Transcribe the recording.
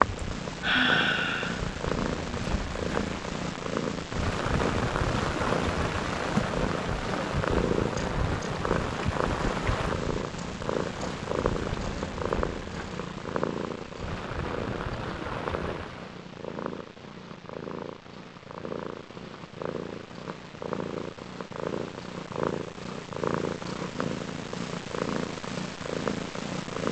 (no speech)